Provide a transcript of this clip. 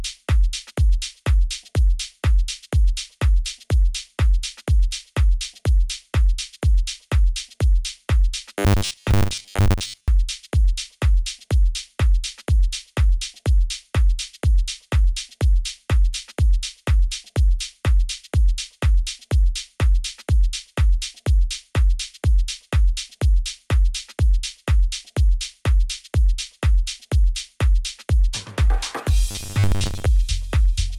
(no speech)